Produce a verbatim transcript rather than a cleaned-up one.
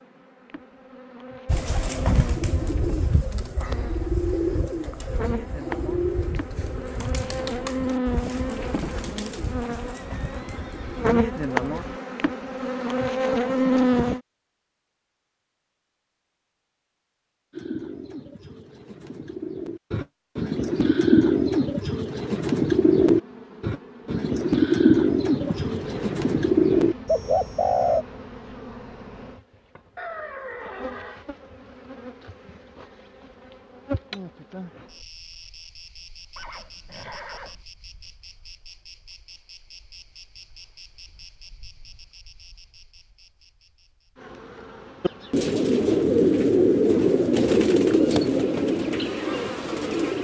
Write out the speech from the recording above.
(no speech)